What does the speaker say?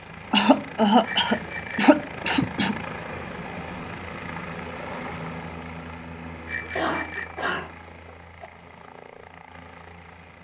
(no speech)